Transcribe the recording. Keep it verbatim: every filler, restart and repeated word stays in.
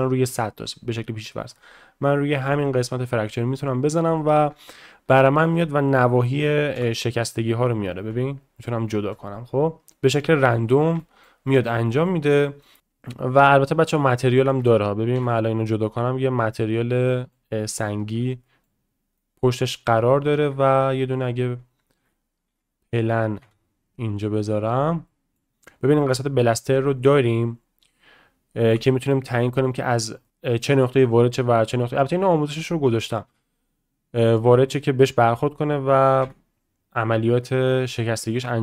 روی صد تا به شکل پیش‌فرض من روی همین قسمت فرکچر میتونم بزنم و برای من میاد و نواحی شکستگی ها رو میاره. ببین میتونم جدا کنم، خب به شکل رندوم میاد انجام میده. و البته بچه ها متریال هم داره. ببین من الان اینو جدا کنم، یه متریال سنگی پشتش قرار داره و یه دونه اگه پلن اینجا بذارم، ببین این قسمت بلستر رو داریم که میتونیم تعیین کنیم که از چه نقطه وارد چه و چه نقطه، البته این آموزشش رو گذاشتم، وارد چه که بهش برخورد کنه و عملیات شکستگیش